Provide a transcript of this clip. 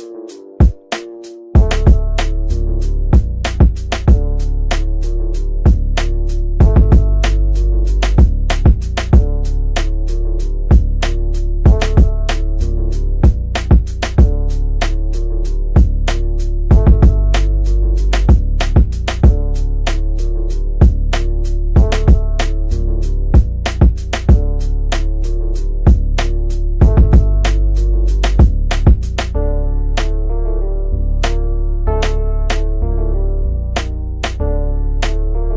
(no speech)